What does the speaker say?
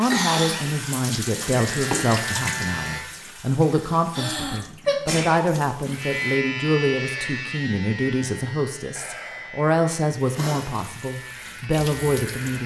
Tom had it in his mind to get Belle to himself for half an hour and hold a conference with her, but it either happened that Lady Julia was too keen in her duties as a hostess, or else, as was more possible, Belle avoided the meeting.